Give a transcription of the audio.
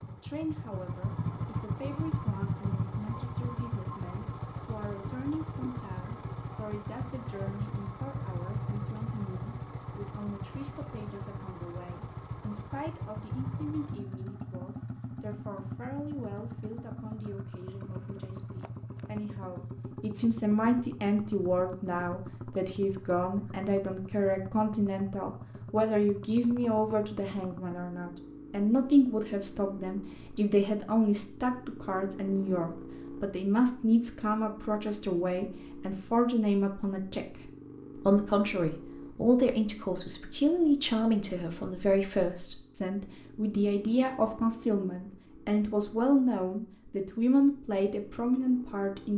The train, however, is a favorite one among Manchester businessmen who are returning from town, for it does the journey in 4 hours and 20 minutes with only 3 stoppages upon the way. In spite of the inclement evening it was, therefore, fairly well filled upon the occasion of which I speak. Anyhow, it seems a mighty empty world now that he is gone, and I don't care a continental whether you give me over to the hangman or not. And nothing would have stopped them if they had only stuck to cards and New York, but they must needs come up Rochester way and forge a name upon a cheque. On the contrary, all their intercourse was peculiarly charming to her from the very first, and with the idea of concealment, and it was well known that women played a prominent part in